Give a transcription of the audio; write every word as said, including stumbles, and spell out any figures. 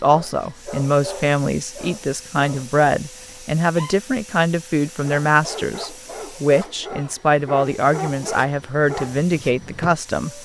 Also, and most families eat this kind of bread and have a different kind of food from their masters, which, in spite of all the arguments I have heard to vindicate the custom,